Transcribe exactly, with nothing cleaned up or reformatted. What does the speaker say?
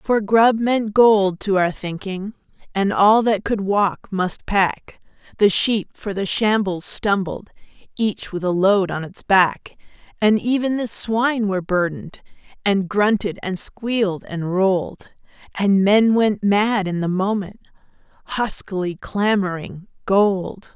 For grub meant gold to our thinking, and all that could walk must pack. The sheep for the shambles stumbled, each with a load on its back, and even the swine were burdened, and grunted and squealed and rolled, and men went mad in the moment, huskily clamoring gold.